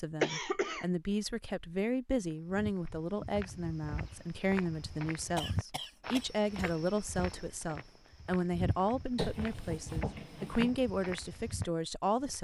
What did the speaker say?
most of them, and the bees were kept very busy running with the little eggs in their mouths and carrying them into the new cells. Each egg had a little cell to itself, and when they had all been put in their places, the queen gave orders to fix doors to all the cells